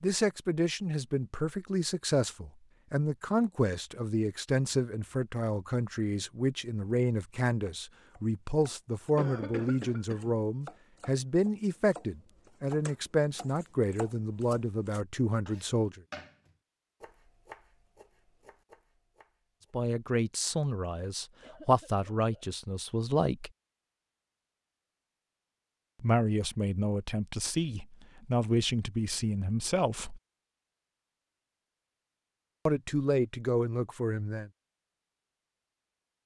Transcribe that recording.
This expedition has been perfectly successful, and the conquest of the extensive and fertile countries which in the reign of Candace repulsed the formidable legions of Rome has been effected at an expense not greater than the blood of about 200 soldiers. By a great sunrise, what that righteousness was like. Marius made no attempt to see, not wishing to be seen himself. Thought it too late to go and look for him then.